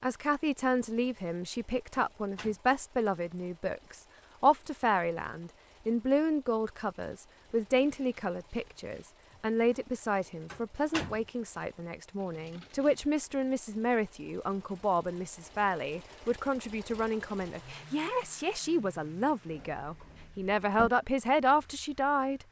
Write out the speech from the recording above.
As Kathy turned to leave him, she picked up one of his best beloved new books, Off to Fairyland, in blue and gold covers with daintily colored pictures, and laid it beside him for a pleasant waking sight the next morning, to which Mr. and Mrs. Merrithew, Uncle Bob and Mrs. Fairley would contribute a running comment of, yes, she was a lovely girl. He never held up his head after she died.